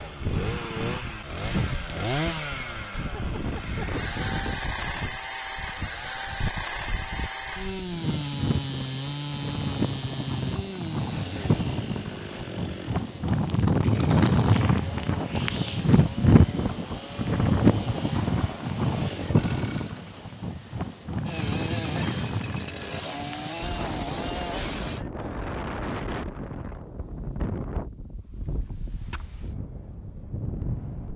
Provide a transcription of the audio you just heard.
(no speech)